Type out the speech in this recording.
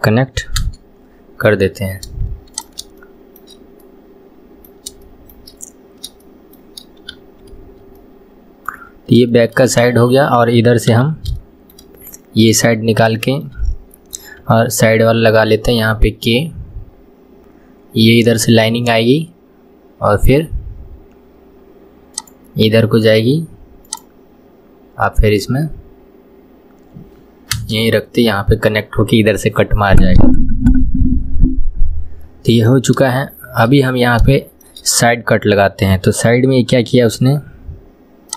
Connect कर देते हैं। ये बैक का साइड हो गया और इधर से हम ये साइड निकाल के और साइड वाला लगा लेते हैं यहाँ पे के। ये इधर से लाइनिंग आएगी और फिर इधर को जाएगी आप फिर इसमें यहीं रखते यहाँ पे कनेक्ट होके इधर से कट मार जाएगा। तो ये हो चुका है। अभी हम यहाँ पे साइड कट लगाते हैं। तो साइड में क्या किया उसने,